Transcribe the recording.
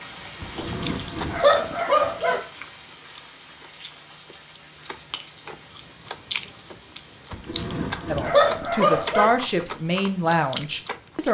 To the starship's main lounge.